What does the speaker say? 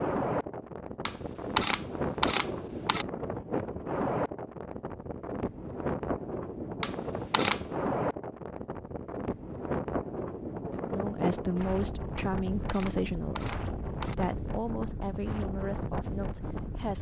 Known as the most charming conversationalist, that almost every humorist of note has